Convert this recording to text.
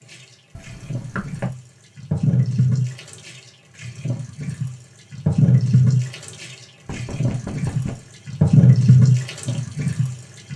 (no speech)